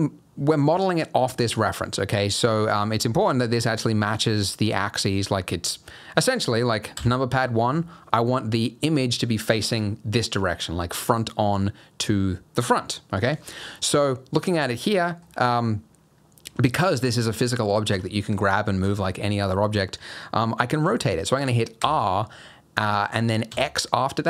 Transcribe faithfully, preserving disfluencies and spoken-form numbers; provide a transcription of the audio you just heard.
we're modeling it off this reference, okay? So um, it's important that this actually matches the axes. Like it's essentially like number pad one, I want the image to be facing this direction, like front on to the front, okay? So looking at it here, um, because this is a physical object that you can grab and move like any other object, um, I can rotate it. So I'm gonna hit R uh, and then X after that.